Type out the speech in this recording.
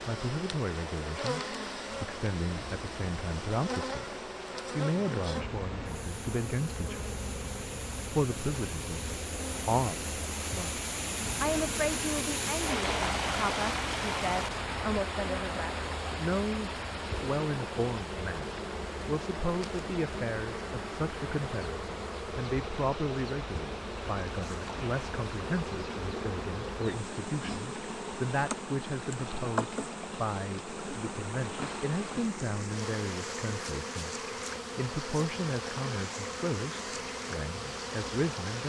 by prohibitory regulations, extending at the same time throughout the state, we may oblige foreign countries to bid against each other, for the privileges of our life. I am afraid you will be angry with me, Papa, he said, almost under her breath. No well-informed man will suppose that the affairs of such a confederacy can be properly regulated by a government less comprehensive in its buildings or institutions than that which has been proposed by the Convention. It has been found in various countries that, in proportion as commerce has flourished, rank has risen and